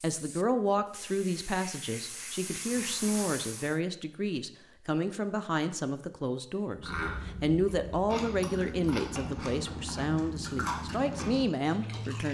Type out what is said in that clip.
As the girl walked through these passages, she could hear snores of various degrees coming from behind some of the closed doors, and knew that all the regular inmates of the place were sound asleep. "Strikes me, ma'am," returned